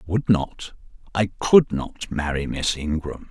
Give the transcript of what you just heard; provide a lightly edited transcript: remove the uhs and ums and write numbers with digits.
would not, I could not marry Miss Ingram.